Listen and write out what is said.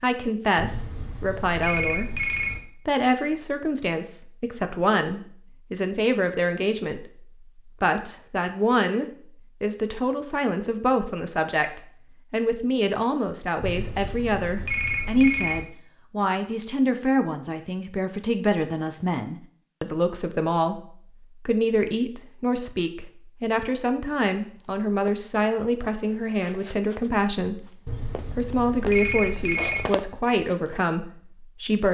"I confess," replied Elinor, "that every circumstance, except one, is in favor of their engagement; but that one is the total silence of both on the subject, and with me it almost outweighs every other." And he said, "Why, these tender fair ones, I think, bear fatigue better than us men." The looks of them all could neither eat nor speak, and after some time, on her mother silently pressing her hand with tender compassion, her small degree of fortitude was quite overcome. She burst